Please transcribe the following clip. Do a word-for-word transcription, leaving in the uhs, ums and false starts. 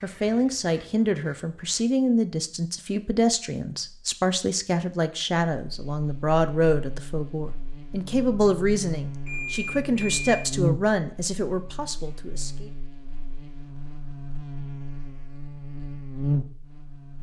Her failing sight hindered her from perceiving in the distance a few pedestrians, sparsely scattered like shadows along the broad road of the Faubourg. Incapable of reasoning, she quickened her steps to a run as if it were possible to escape.